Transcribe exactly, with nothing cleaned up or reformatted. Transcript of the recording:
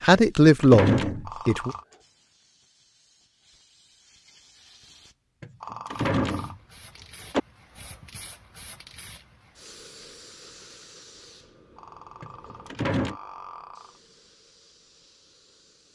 Had it lived long, it would...